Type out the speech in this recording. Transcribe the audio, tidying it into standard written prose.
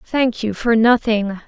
Thank you for nothing.